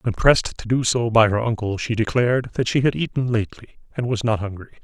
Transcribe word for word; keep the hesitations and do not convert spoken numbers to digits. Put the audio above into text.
When pressed to do so by her uncle, she declared that she had eaten lately, and was not hungry.